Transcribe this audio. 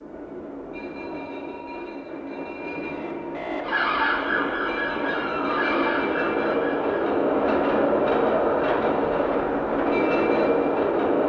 (no speech)